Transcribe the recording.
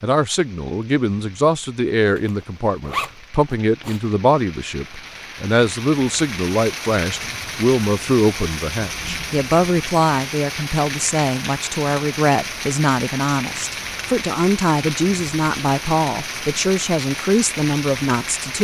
At our signal, Gibbons exhausted the air in the compartment, pumping it into the body of the ship, and as the little signal light flashed, Wilma threw open the hatch. The above reply, we are compelled to say, much to our regret, is not even honest. For to untie the Jesus knot by Paul, the Church has increased the number of knots to 2.